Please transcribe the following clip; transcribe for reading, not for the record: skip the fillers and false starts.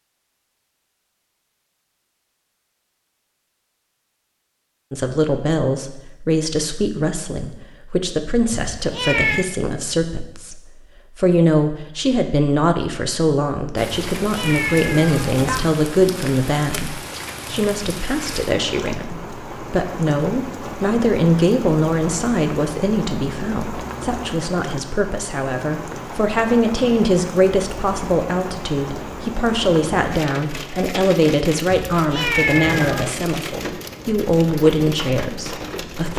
Of little bells raised a sweet rustling, which the princess took for the hissing of serpents. For you know, she had been naughty for so long that she could not in a great many things tell the good from the bad. She must have passed it as she ran. But no, neither in gable nor inside was any to be found. Such was not his purpose, however, for having attained his greatest possible altitude, he partially sat down and elevated his right arm after the manner of a semaphore. 2 old wooden chairs,